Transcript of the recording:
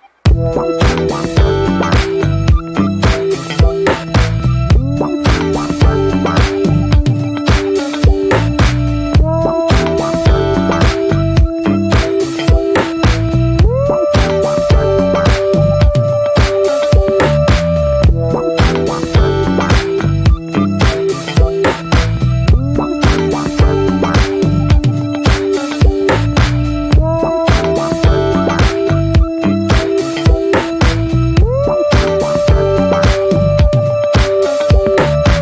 (no speech)